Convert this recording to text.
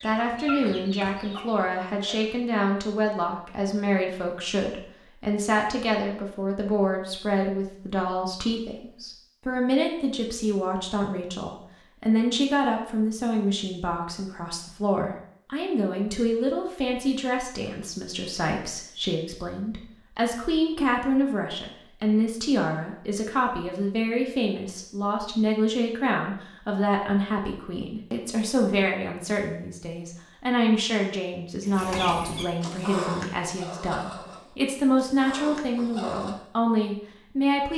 That afternoon Jack and Flora had shaken down to wedlock as married folk should, and sat together before the board spread with the dolls' tea things. For a minute the gypsy watched Aunt Rachel, and then she got up from the sewing machine box and crossed the floor. "I am going to a little fancy dress dance, Mr. Sikes," she explained, "as Queen Catherine of Russia, and this tiara is a copy of the very famous lost negligee crown of that unhappy queen. It's are so very uncertain these days, and I am sure James is not at all to blame for hitting me as he has done. It's the most natural thing in the world, only may I please